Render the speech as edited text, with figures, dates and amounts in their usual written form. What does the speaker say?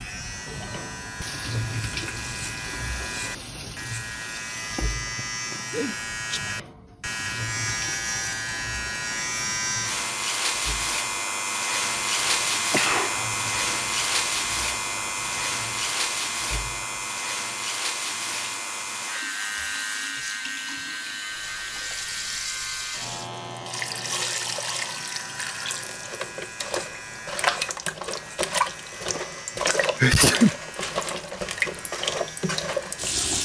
(no speech)